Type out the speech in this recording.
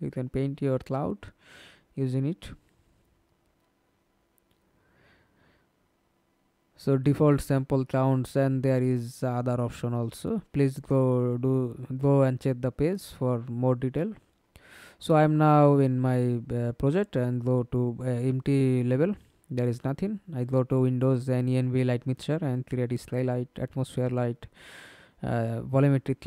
You can paint your cloud using it. So default sample counts, and there is other option also. Please go and check the page for more detail. So I am now in my project and go to empty level. There is nothing. I go to Windows and ENV light mixture and create a sky light, atmosphere light, volumetric